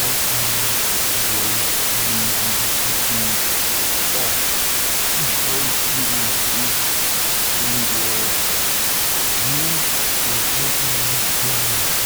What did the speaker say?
(no speech)